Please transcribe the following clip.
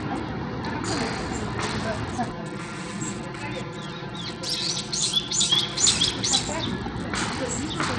(no speech)